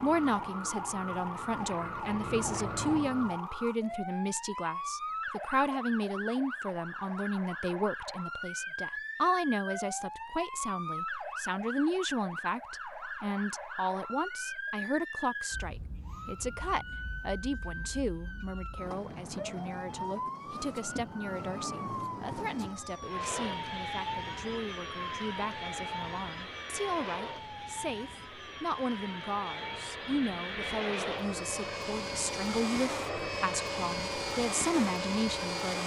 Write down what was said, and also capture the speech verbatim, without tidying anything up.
More knockings had sounded on the front door, and the faces of two young men peered in through the misty glass, the crowd having made a lane for them on learning that they worked in the place of death. All I know is I slept quite soundly, sounder than usual in fact, and all at once I heard a clock strike. "It's a cut, a deep one too," murmured Carroll as he drew nearer to look. He took a step nearer Darcy, a threatening step it would seem from the fact that the jewelry worker drew back as if in alarm. "Is he all right? Safe? Not one of them gars, you know, the fellows that use a silk cord to strangle you with?" asked Ron. They had some imagination regarding